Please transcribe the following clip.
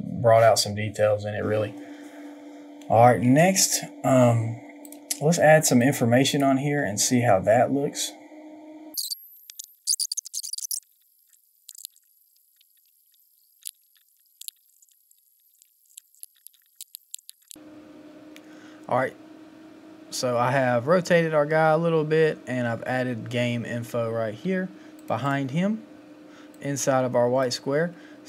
brought out some details in it, really. All right, next, let's add some information on here and see how that looks. All right, so I have rotated our guy a little bit, and I've added game info right here behind him inside of our white square.